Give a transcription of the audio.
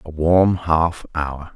a warm half hour.